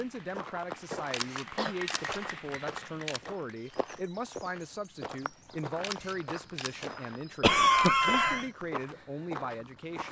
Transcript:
Since a democratic society repudiates the principle of external authority, it must find a substitute in voluntary disposition and interest. These can be created only by education.